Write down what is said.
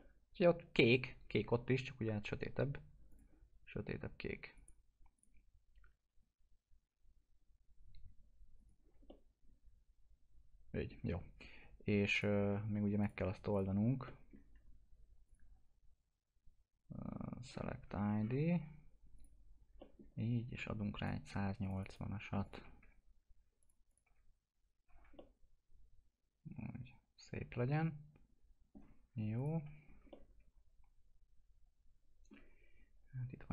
Ugye ott kék ott is, csak ugye hát sötétebb kék. Így, jó. És még ugye meg kell azt oldanunk. Select ID. Így, és adunk rá egy 180-asat. Úgy, szép legyen. Jó. Hát itt